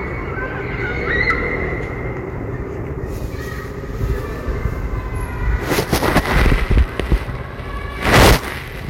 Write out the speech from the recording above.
(no speech)